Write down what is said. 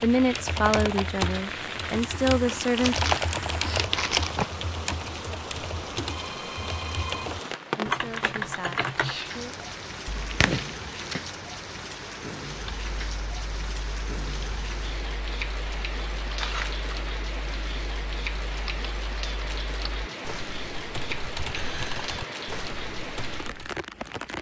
The minutes followed each other, and still the servant she sat.